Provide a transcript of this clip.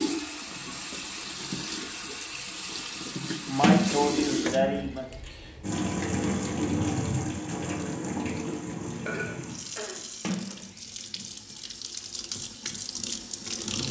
My throat is very much.